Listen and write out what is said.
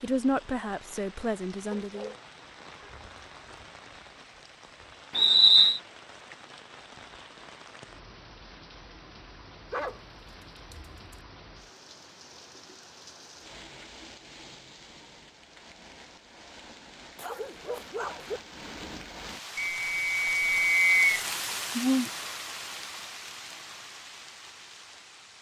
It was not perhaps so pleasant as under the...